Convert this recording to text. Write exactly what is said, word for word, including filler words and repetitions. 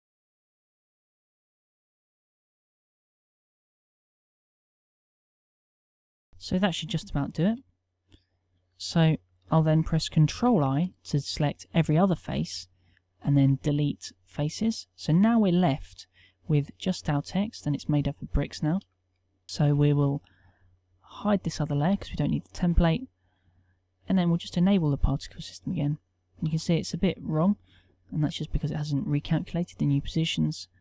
So that should just about do it. So I'll then press control I to select every other face and then delete faces. So now we're left with just our text, and it's made up of bricks now. So we will hide this other layer because we don't need the template, and then we'll just enable the particle system again. You can see it's a bit wrong, and that's just because it hasn't recalculated the new positions.